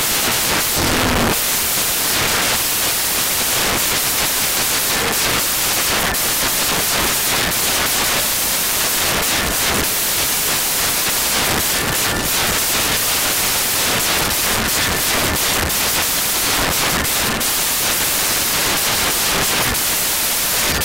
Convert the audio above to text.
(no speech)